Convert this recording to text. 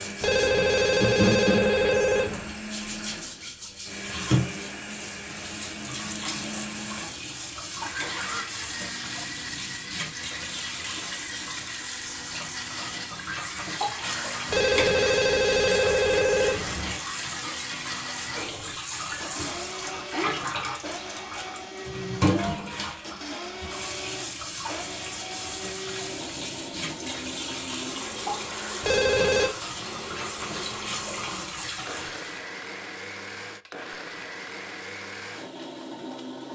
(no speech)